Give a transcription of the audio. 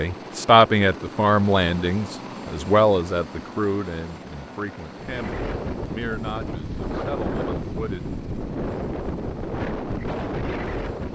stopping at the farm landings, as well as at the crude and infrequent camping, mere notches of settlement wooded